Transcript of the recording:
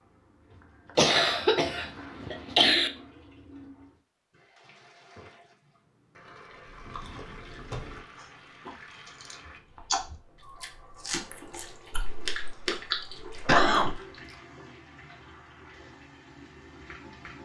(no speech)